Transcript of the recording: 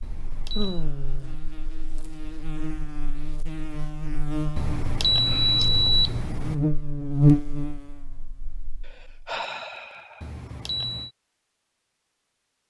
(no speech)